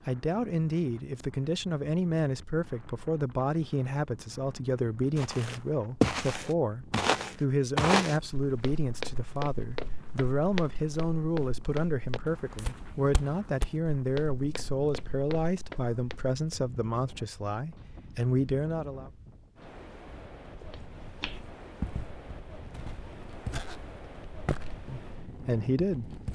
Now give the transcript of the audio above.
I doubt indeed, if the condition of any man is perfect before the body he inhabits is altogether obedient to his will, before, through his own absolute obedience to the Father, the realm of his own rule is put under him perfectly, were it not that here and there a weak soul is paralyzed by the presence of the monstrous lie, and we dare not allow... And he did.